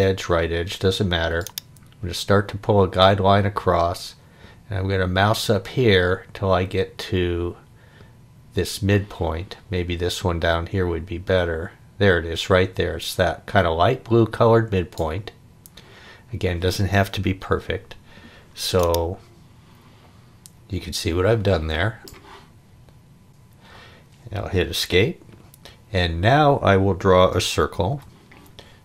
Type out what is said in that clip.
edge, right edge, doesn't matter. I'm going to start to pull a guideline across, and I'm going to mouse up here till I get to this midpoint. Maybe this one down here would be better. There it is, right there. It's that kind of light blue colored midpoint. Again, doesn't have to be perfect. So you can see what I've done there. I'll hit escape. And now I will draw a circle.